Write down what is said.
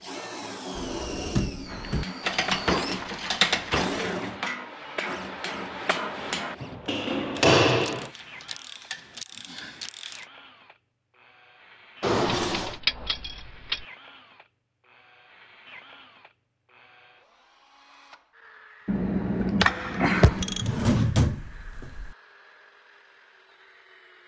(no speech)